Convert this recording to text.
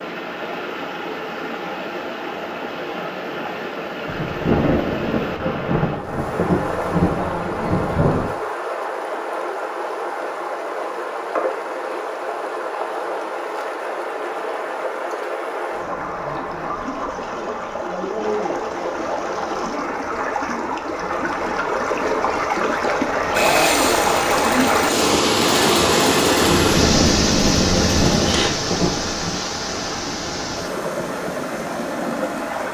(no speech)